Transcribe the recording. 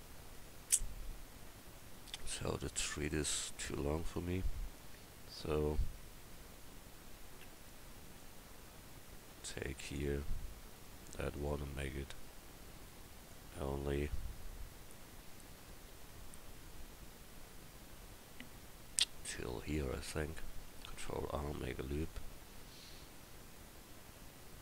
So the thread is too long for me. So take here that one and make it only till here, I think. Control R, make a loop.